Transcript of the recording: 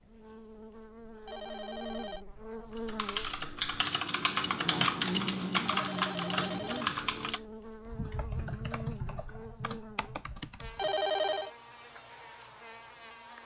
(no speech)